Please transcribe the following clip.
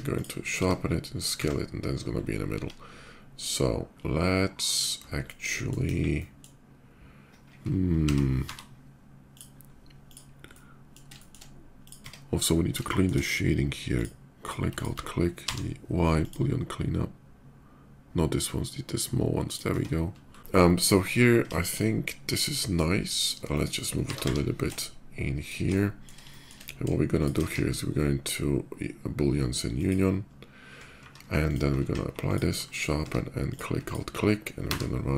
I'm going to sharpen it and scale it, and then it's going to be in the middle. So let's actually also we need to clean the shading here. Click, alt click, Y, boolean cleanup. Not this ones, the small ones. There we go. So here I think this is nice. Let's just move it a little bit in here. And what we're gonna do here is we're going to booleans in union, and then we're gonna apply this, sharpen, and click, alt click, and we're gonna run